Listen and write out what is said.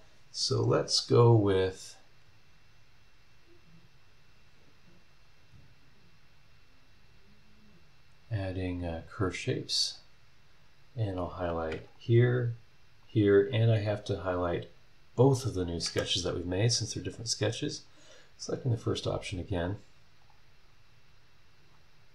So let's go with adding curve shapes, and I'll highlight here, here, and I have to highlight both of the new sketches that we've made since they're different sketches. Selecting the first option again.